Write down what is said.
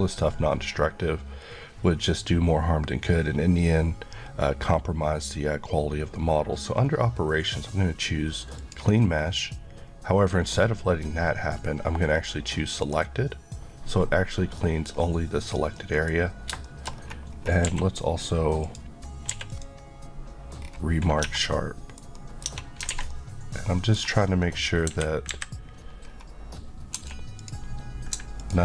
This tough, non-destructive would just do more harm than good, and in the end compromise the quality of the model. So under operations, I'm going to choose clean mesh. However, instead of letting that happen, I'm going to actually choose selected, so it actually cleans only the selected area. And let's also remark sharp. And I'm just trying to make sure that